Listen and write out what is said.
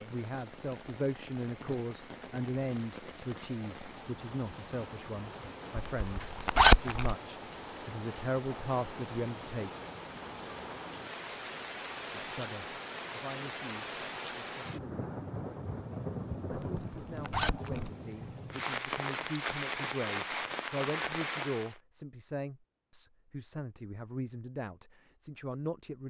We have self-devotion in a cause and an end to achieve, which is not a selfish one. My friends, this is much. It is a terrible task that we undertake. Shudder. If I miss you, it's hostility. I thought it was now time to wait to see, which was becoming too comically grave, so I went towards the door, simply saying, whose sanity we have reason to doubt, since you are not yet